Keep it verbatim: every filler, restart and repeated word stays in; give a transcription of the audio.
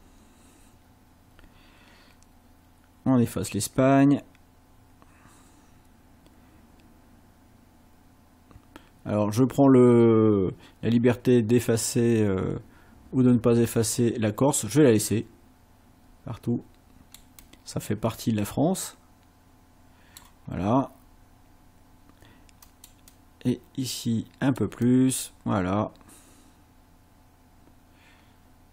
On efface l'Espagne. Alors je prends le, la liberté d'effacer euh, ou de ne pas effacer la Corse. Je vais la laisser partout. Ça fait partie de la France. Voilà. Et ici un peu plus. Voilà.